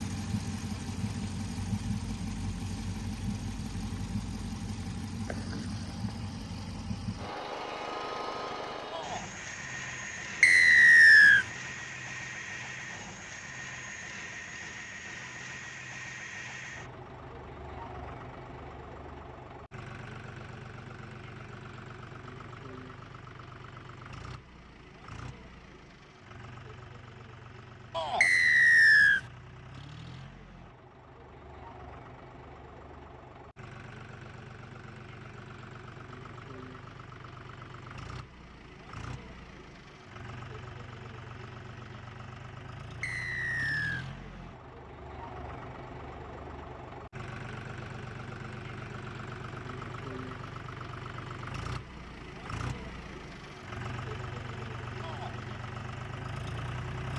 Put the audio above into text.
(no speech)